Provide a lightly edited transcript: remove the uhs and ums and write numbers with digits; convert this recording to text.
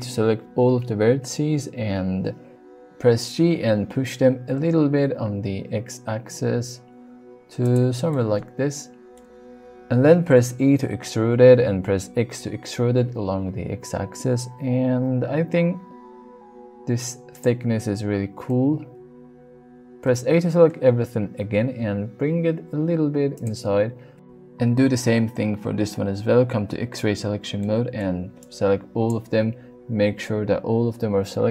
Select all of the vertices and press G and push them a little bit on the x-axis to somewhere like this, and then press E to extrude it and press X to extrude it along the x-axis. And I think this thickness is really cool. Press A to select everything again and bring it a little bit inside, and do the same thing for this one as well. Come to X-ray selection mode and select all of them. Make sure that all of them are selected.